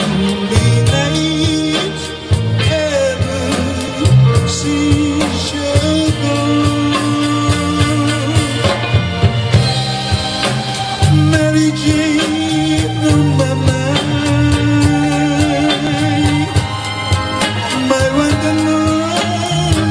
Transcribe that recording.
(no speech)